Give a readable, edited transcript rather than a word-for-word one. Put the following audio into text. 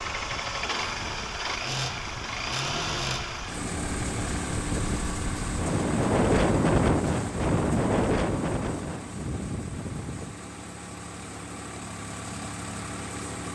(no speech)